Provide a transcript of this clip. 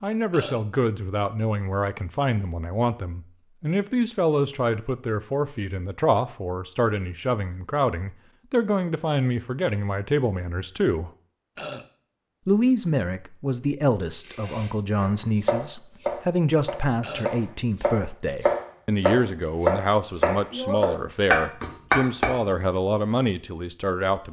I never sell goods without knowing where I can find them when I want them, and if these fellows try to put their fore feet in the trough, or start any shoving and crowding, they're going to find me forgetting my table manners, too. Louise Merrick was the eldest of Uncle John's nieces, having just passed her 18th birthday. Many years ago, when the house was a much smaller affair, Jim's father had a lot of money till he started out to